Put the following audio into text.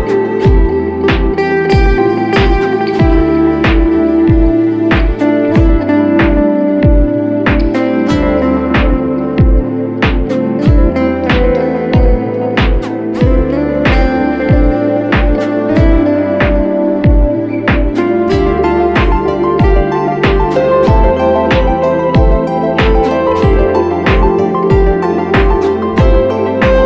(no speech)